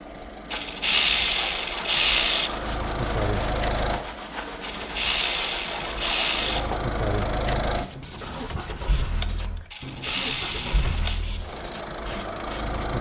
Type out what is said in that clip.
(no speech)